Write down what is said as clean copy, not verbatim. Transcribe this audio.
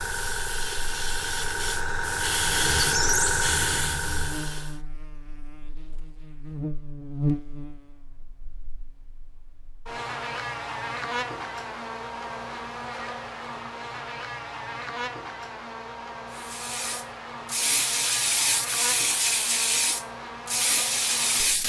(no speech)